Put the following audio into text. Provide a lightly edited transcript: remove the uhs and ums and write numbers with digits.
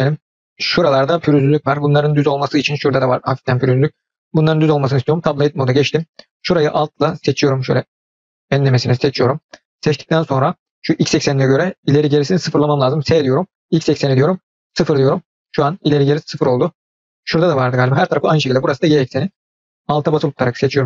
Şuralarda pürüzlülük var. Bunların düz olması için şurada da var hafiften pürüzlülük. Bunların düz olmasını istiyorum. Tablet moda geçtim. Şurayı altla seçiyorum. Şöyle enlemesini seçiyorum. Seçtikten sonra şu x eksenine göre ileri gerisini sıfırlamam lazım. S diyorum. X ekseni diyorum. 0 diyorum. Şu an ileri geri 0 oldu. Şurada da vardı galiba. Her tarafı aynı şekilde. Burası da y ekseni. Alta basılı tutarak seçiyorum.